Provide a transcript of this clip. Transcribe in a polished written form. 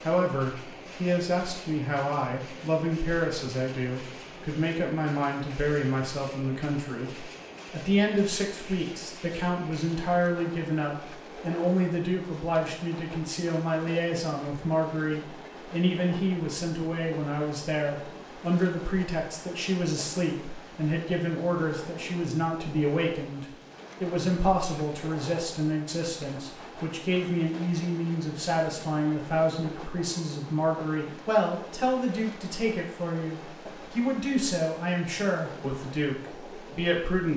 However, he has asked me how I, loving Paris as I do, could make up my mind to bury myself in the country. At the end of 6 weeks the Count was entirely given up, and only the Duke obliged me to conceal my liaison with Marguerite, and even he was sent away when I was there, under the pretext that she was asleep and had given orders that she was not to be awakened. It was impossible to resist an existence which gave me an easy means of satisfying the 1,000 caprices of Marguerite. Well, tell the Duke to take it for you. He would do so, I am sure. Quoth the Duke, be it prudent